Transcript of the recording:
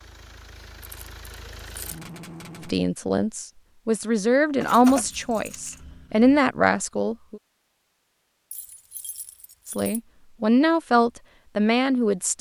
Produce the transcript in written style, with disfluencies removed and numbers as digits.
The insolence was reserved and almost choice, and in that rascal one now felt the man who had